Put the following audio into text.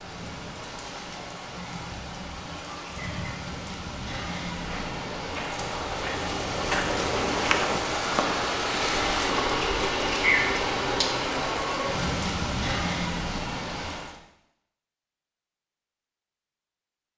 (no speech)